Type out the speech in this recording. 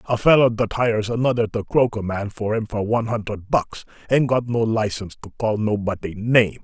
A fella that hires another to croak a man for him for $100 ain't got no license to call nobody name.